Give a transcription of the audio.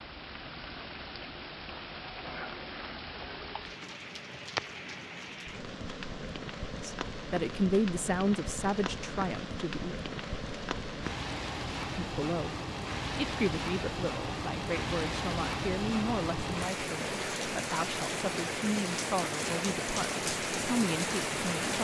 That it conveyed the sounds of savage triumph to the ear. And below, it grieved thee but little. Thy great words shall not fear me, nor lessen my courage. But thou shalt suffer keen and sorrow while we depart. Tell me in peace,